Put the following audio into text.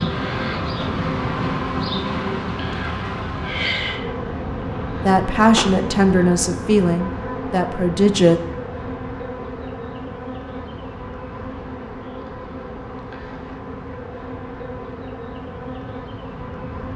That passionate tenderness of feeling, that prodigious